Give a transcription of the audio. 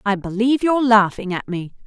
I believe you're laughing at me.